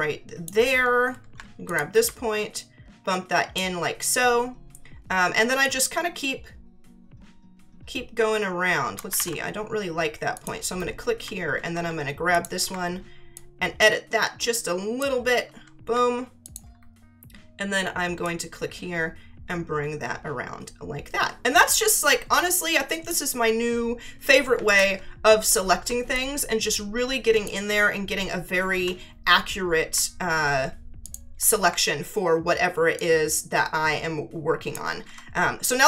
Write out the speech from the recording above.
right there. Grab this point, bump that in like so. And then I just kind of keep going around. Let's see, I don't really like that point. So I'm gonna click here and then I'm gonna grab this one and edit that just a little bit. Boom. And then I'm going to click here and bring that around like that. And that's just like, honestly, I think this is my new favorite way of selecting things and just really getting in there and getting a very accurate selection for whatever it is that I am working on. So now